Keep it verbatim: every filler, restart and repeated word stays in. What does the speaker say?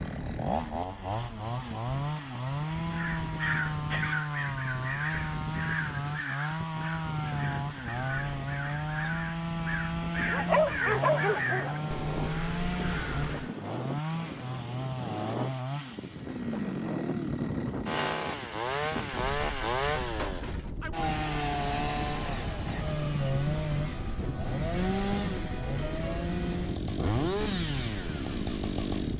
(no speech)